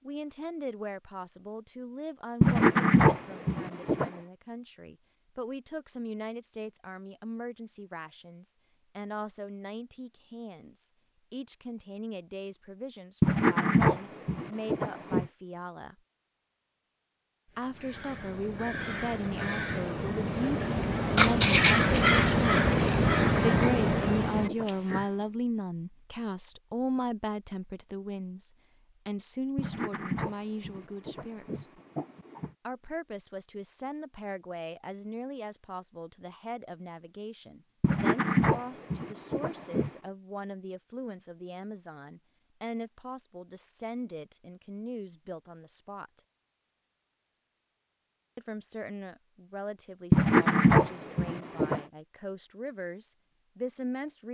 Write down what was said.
We intended, where possible, to live on what we could get from time to time in the country, but we took some United States Army emergency rations and also 90 cans, each containing a day's provisions for 5 men, made up by Fiala. After supper we went to bed in the alcove with a view to you and lovely after-lunch The grace and the ardor of my lovely nun cast all my bad temper to the winds, and soon restored me to my usual good spirits. Our purpose was to ascend the Paraguay as nearly as possible to the head of navigation, thence cross to the sources of one of the affluents of the Amazon, and if possible descend it in canoes built on the spot. From certain relatively small stretches drained by coast rivers, this immense